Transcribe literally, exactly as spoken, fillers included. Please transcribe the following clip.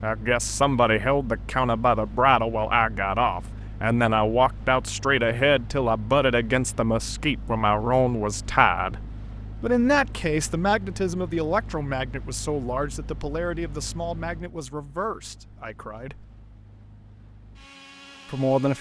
I guess somebody held the counter by the bridle while I got off, and then I walked out straight ahead till I butted against the mesquite where my roan was tied. But in that case, the magnetism of the electromagnet was so large that the polarity of the small magnet was reversed, I cried. For more than a